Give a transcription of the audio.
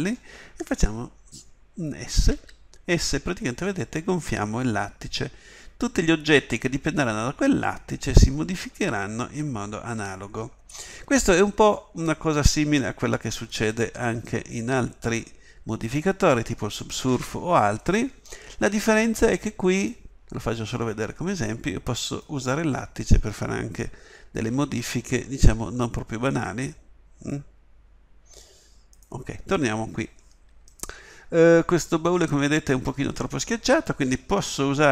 e facciamo un S praticamente vedete gonfiamo il lattice. Tutti gli oggetti che dipenderanno da quel lattice si modificheranno in modo analogo. Questo è un po' una cosa simile a quella che succede anche in altri modificatori tipo il Subsurf o altri. La differenza è che qui, lo faccio solo vedere come esempio, io posso usare il lattice per fare anche delle modifiche diciamo non proprio banali. Ok, torniamo qui. Questo baule come vedete è un pochino troppo schiacciato, quindi posso usare